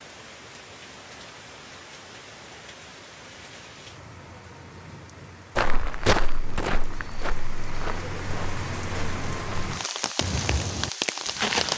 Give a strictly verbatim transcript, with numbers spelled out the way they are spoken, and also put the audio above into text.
(no speech)